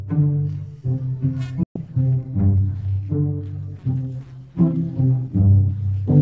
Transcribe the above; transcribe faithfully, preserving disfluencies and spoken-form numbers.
(no speech)